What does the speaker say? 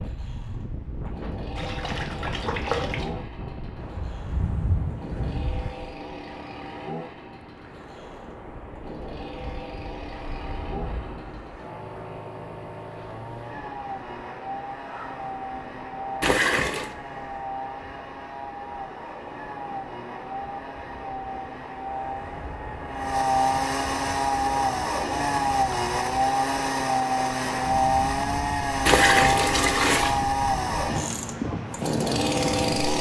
(no speech)